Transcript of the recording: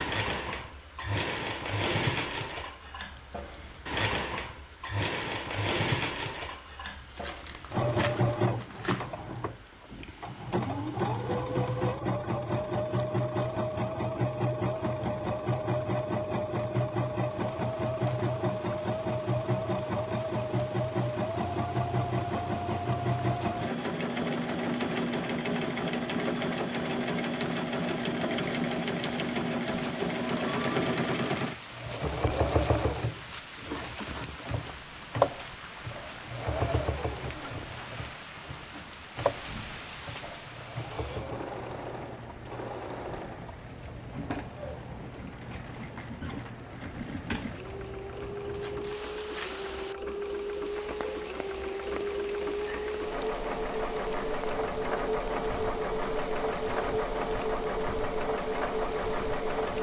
(no speech)